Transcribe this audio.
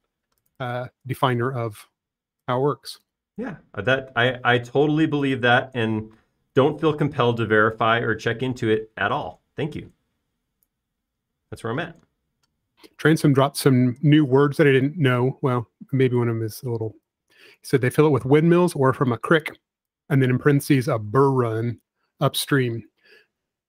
definer of how it works. Yeah, that I totally believe that, and don't feel compelled to verify or check into it at all. Thank you. That's where I'm at. Transom dropped some new words that I didn't know. Well, maybe one of them is a little. He said they fill it with windmills or from a creek, and then in parentheses a burr run upstream.